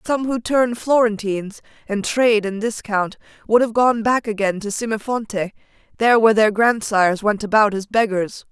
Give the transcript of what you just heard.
Some who turn Florentines and trade and discount would have gone back again to Simefonte, there where their grandsires went about as beggars.